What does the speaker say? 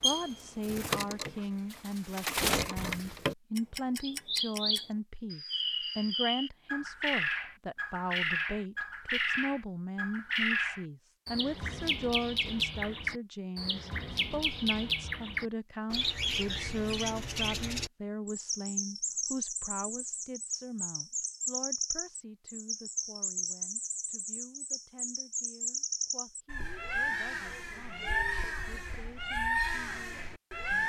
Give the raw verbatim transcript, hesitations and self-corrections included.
God save our King and bless the land, in plenty, joy, and peace, and grant henceforth that foul debate twixt noble men may cease. And with Sir George and stout Sir James, both knights of good account, good Sir Ralph Raleigh there was slain, whose prowess did surmount. Lord Percy to the quarry went, to view the tender deer. Quoth he, where does it come?